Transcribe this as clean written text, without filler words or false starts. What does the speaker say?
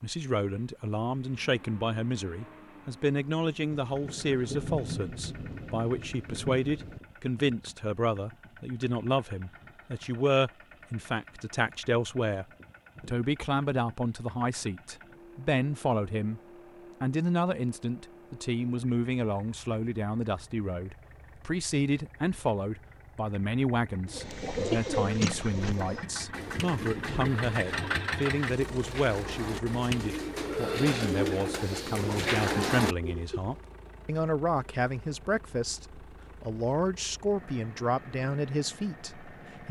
Mrs. Rowland, alarmed and shaken by her misery, has been acknowledging the whole series of falsehoods by which she convinced her brother that you did not love him, that you were, in fact, attached elsewhere. Toby clambered up onto the high seat. Ben followed him, and in another instant the team was moving along slowly down the dusty road, preceded and followed by the many wagons with their tiny swinging lights. Margaret hung her head, feeling that it was well she was reminded what reason there was for his coming with doubt and trembling in his heart. On a rock having his breakfast, a large scorpion dropped down at his feet.